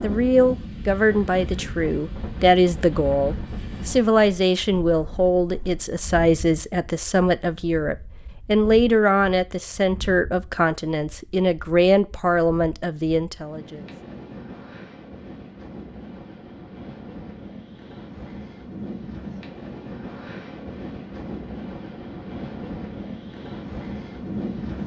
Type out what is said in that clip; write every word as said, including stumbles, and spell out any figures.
The real, governed by the true, that is the goal. Civilization will hold its assizes at the summit of Europe, and later on at the center of continents, in a grand parliament of the intelligence.